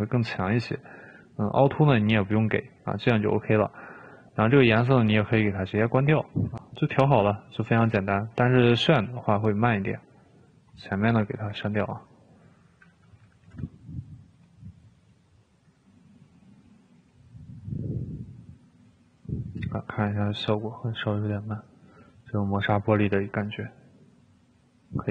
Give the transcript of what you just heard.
会更强一些。凹凸呢你也不用给啊，这样就 OK 了。然后这个颜色你也可以给它直接关掉啊，就调好了，就非常简单。但是渲的话会慢一点，前面呢给它删掉啊。看一下效果会稍微有点慢，这种磨砂玻璃的感觉。